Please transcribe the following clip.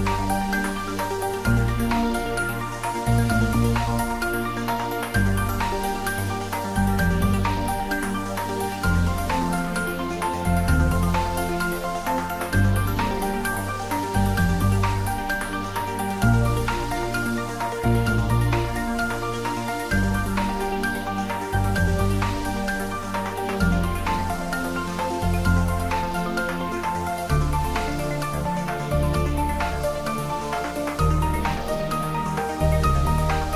(no speech)